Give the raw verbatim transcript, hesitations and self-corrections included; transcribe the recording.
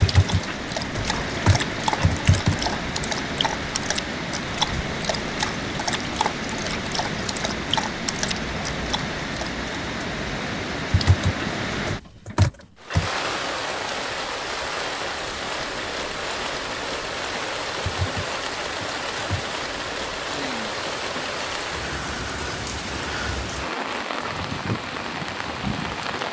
(no speech)